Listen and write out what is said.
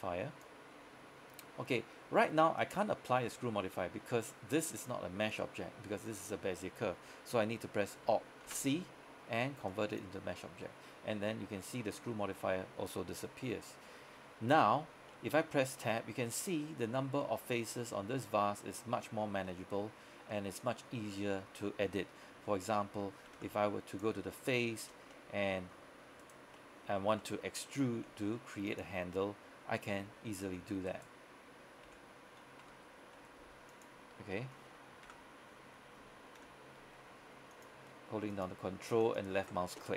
modifier. Okay, right now I can't apply a screw modifier because this is not a mesh object, because this is a Bezier curve. So I need to press Alt-C and convert it into a mesh object. And then you can see the screw modifier also disappears. Now, if I press Tab, you can see the number of faces on this vase is much more manageable and it's much easier to edit. For example, if I were to go to the face and I want to extrude to create a handle, I can easily do that. Okay, holding down the Control and left mouse click.